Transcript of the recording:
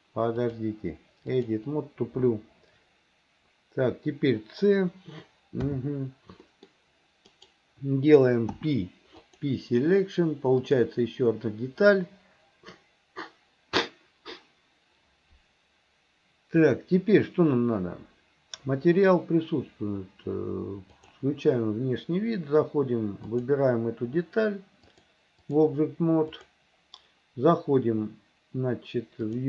Подождите. Edit. Вот туплю. Так, теперь C. Угу. Делаем P. P Selection. Получается еще одна деталь. Так, теперь что нам надо? Материал присутствует. Включаем внешний вид. Заходим. Выбираем эту деталь в Object Mode. Заходим, значит, в